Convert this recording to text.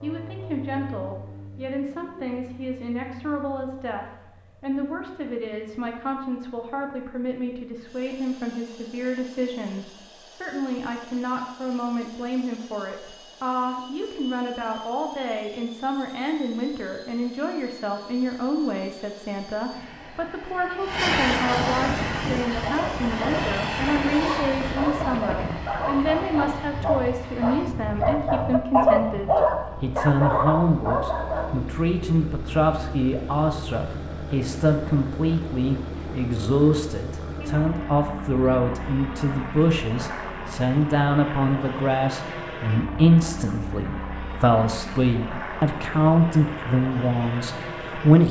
You would think him gentle, yet in some things he is inexorable as death, and the worst of it is, my conscience will hardly permit me to dissuade him from his severe decisions. Certainly I cannot for a moment blame him for it. Ah, you can run about all day, in summer and in winter, and enjoy yourself in your own way, said Santa, but the poor little children are obliged to stay in the house in the winter, and on rainy days in the summer, and then we must have toys to amuse them and keep them contented. He turned homeward, but reaching Petrovsky Ostrov, he stopped completely exhausted, turned off the road into the bushes, sank down upon the grass, and instantly fell asleep. Had counted them once when